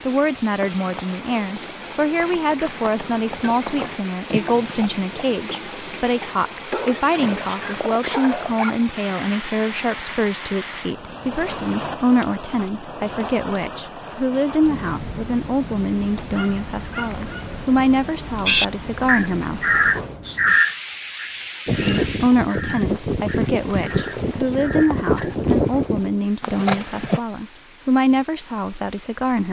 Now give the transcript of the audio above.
The words mattered more than the air, for here we had before us not a small sweet singer, a goldfinch in a cage, but a cock, a fighting cock with well-tuned comb and tail and a pair of sharp spurs to its feet. The person, owner or tenant, I forget which, who lived in the house was an old woman named Doña Pascuala, whom I never saw without a cigar in her mouth. Owner or tenant, I forget which, who lived in the house was an old woman named Doña Pascuala, whom I never saw without a cigar in her mouth.